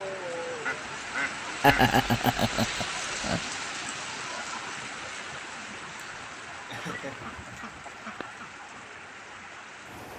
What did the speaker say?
(no speech)